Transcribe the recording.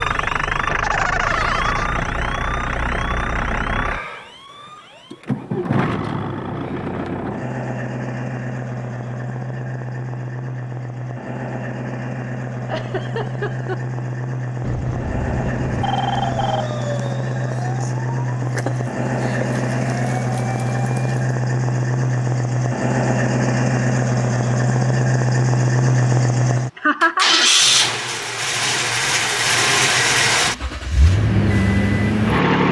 (no speech)